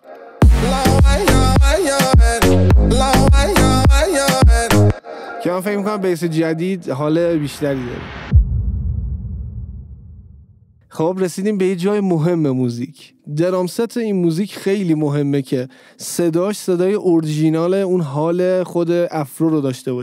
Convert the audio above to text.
که من فکر میکنم بیس جدید حال بیشتری داره. خب رسیدیم به یه جای مهم موزیک. درام ست این موزیک خیلی مهمه که صدای اورجینال اون حال خود افرو رو داشته باشه.